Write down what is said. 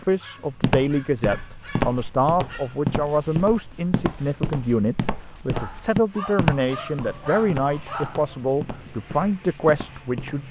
office of the Daily Gazette, on the staff of which I was a most insignificant unit, with the settled determination that very night, if possible, to find the quest which should